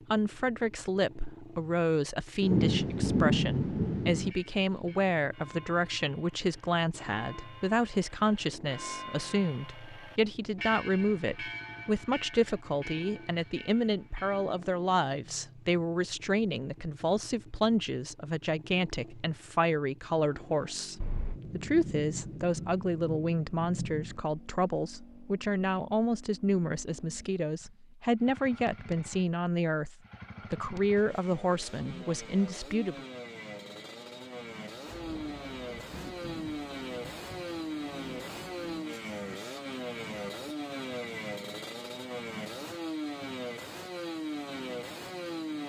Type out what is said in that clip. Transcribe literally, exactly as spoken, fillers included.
On Frederick's lip arose a fiendish expression as he became aware of the direction which his glance had, without his consciousness, assumed. Yet he did not remove it. With much difficulty, and at the imminent peril of their lives, they were restraining the convulsive plunges of a gigantic and fiery-colored horse. The truth is, those ugly little winged monsters called troubles, which are now almost as numerous as mosquitoes, had never yet been seen on the earth. The career of the horseman was indisputable.